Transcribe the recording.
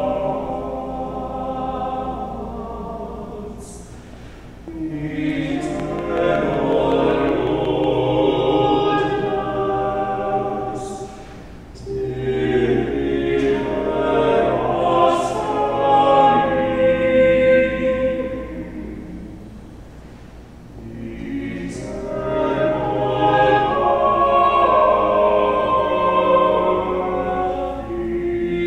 (no speech)